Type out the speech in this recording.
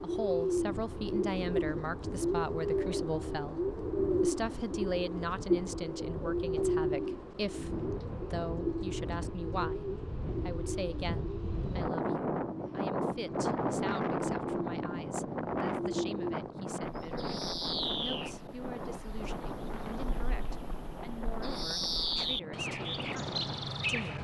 A hole several feet in diameter marked the spot where the crucible fell. The stuff had delayed not an instant in working its havoc. If, though, you should ask me why, I would say again, I love you. I am fit, sound except for my eyes. That's the shame of it, he said bitterly. Noakes, you are disillusioning, and incorrect, and moreover, traitorous to your kind. Dinner.